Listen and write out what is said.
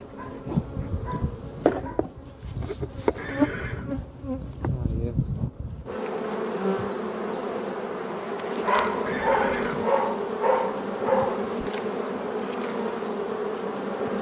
(no speech)